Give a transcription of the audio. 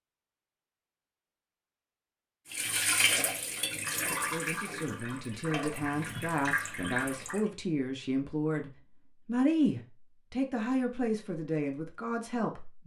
There was a servant until with hands clasped and eyes full of tears she implored, "Marie, take the higher place for the day, and with God's help